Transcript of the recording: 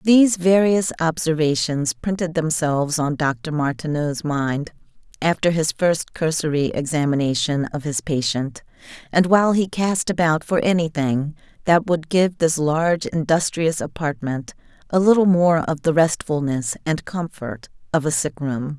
These various observations printed themselves on Dr. Martineau's mind after his first cursory examination of his patient, and while he cast about for anything that would give this large, industrious apartment a little more of the restfulness and comfort of a sick room.